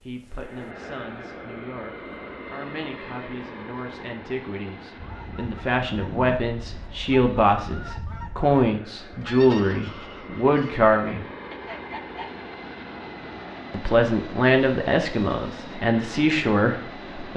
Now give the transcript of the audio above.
P. Putnam Sons, New York, are many copies of Norse antiquities in the fashion of weapons, shield bosses, coins, jewelry, wood carving, the pleasant land of the Eskimos, and the seashore